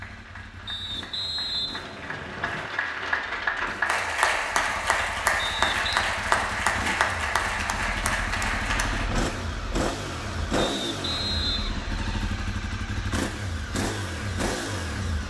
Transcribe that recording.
(no speech)